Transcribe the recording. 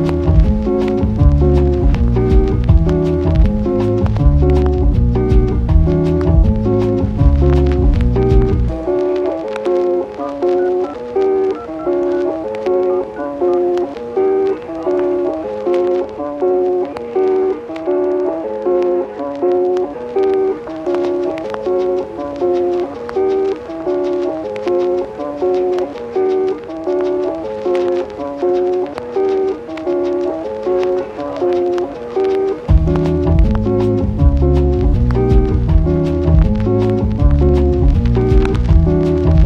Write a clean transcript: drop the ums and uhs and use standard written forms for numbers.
(no speech)